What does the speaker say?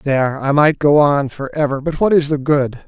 Yeah, I might go on forever, but what is the good?